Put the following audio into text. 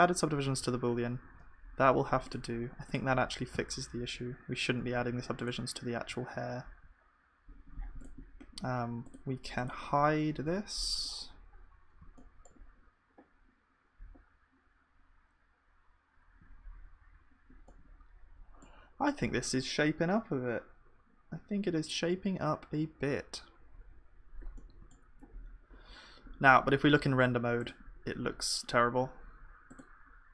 Added subdivisions to the Boolean. That will have to do. I think that actually fixes the issue. We shouldn't be adding the subdivisions to the actual hair. We can hide this. I think this is shaping up a bit. I think it is shaping up a bit. Now, but if we look in render mode, it looks terrible.